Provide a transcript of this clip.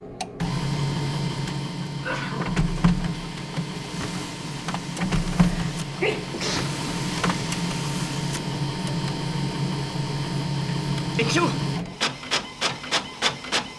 Ichigo!